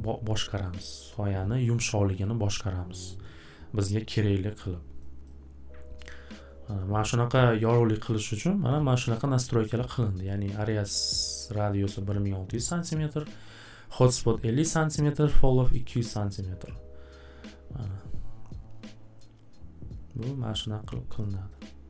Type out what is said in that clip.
boshqaramiz. Soyani yumshoqligini boshqaramiz. Bizga kerakli qilib. Mana shunaqa yorug'lik qilish uchun mana shunaqa nastroykalar qilindi. Ya'ni Arias radiosi 1600 cm, hotspot 50 cm, fall off 200 cm. Bu mana shunaqa qilib qilinadi.